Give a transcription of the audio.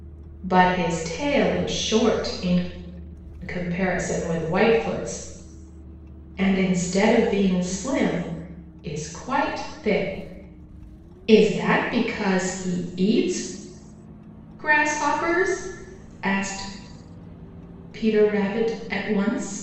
but his tail is short in comparison with Whitefoot's, and instead of being slim, is quite thick. Is that because he eats grasshoppers? Asked Peter Rabbit at once.